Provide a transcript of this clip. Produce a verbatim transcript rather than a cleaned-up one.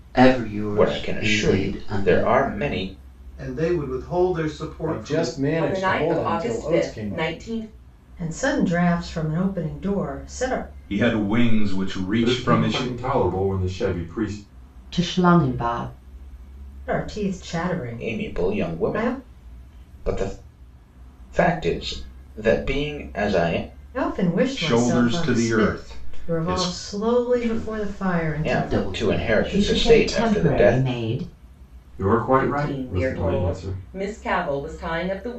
ever yours. What I can assure you, there are many. And they would withhold their support. I just managed to hold on until Oates came up. And sudden drafts from an opening door set up. He had wings which reached from his... intolerable when the Chevy priest... To Schlangenbad. Our teeth chattering. Amiable young women. I... But the fact is that being as I... I often wished shoulders myself to the earth. To revolve his... slowly before the fire and yeah, to, to inherit this estate after the death. Made. You are quite right, Mister Miss Cavell was tying up the